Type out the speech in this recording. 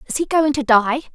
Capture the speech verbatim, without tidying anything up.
Is he going to die?